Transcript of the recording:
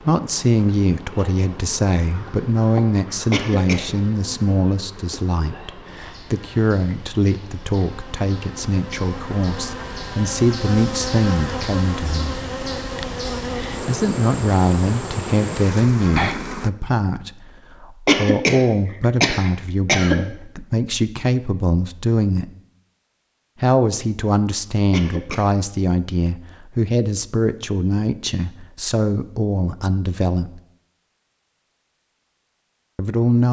Not seeing yet what he had to say, but knowing that scintillation, the smallest, is light, the curate let the talk take its natural course, and said the next thing that came to him: "Is it not rather to have that in you, the part, or all but a part of your being, that makes you capable of doing it?" How was he to understand or prize the idea, who had his spiritual nature so all undeveloped? Of it all